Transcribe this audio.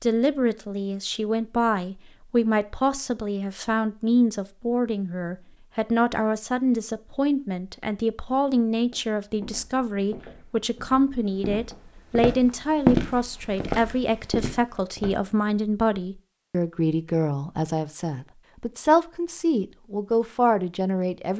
deliberately as she went by, we might possibly have found means of boarding her, had not our sudden disappointment and the appalling nature of the discovery which accompanied it laid entirely prostrate every active faculty of mind and body. You're a greedy girl, as I have said, but self-conceit will go far to generate every